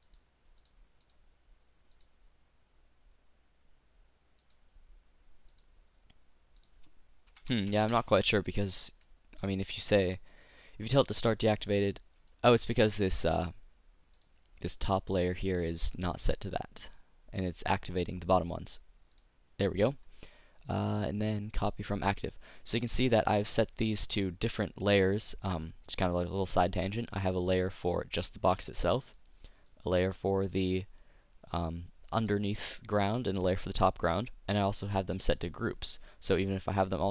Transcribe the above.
Yeah, I'm not quite sure because, I mean, if you tell it to start deactivated, oh, it's because this this top layer here is not set to that, and it's activating the bottom ones. There we go. And then copy from active. So you can see that I've set these to different layers. It's kind of like a little side tangent. I have a layer for just the box itself, a layer for the underneath ground, and a layer for the top ground, and I also have them set to groups. So even if I have them all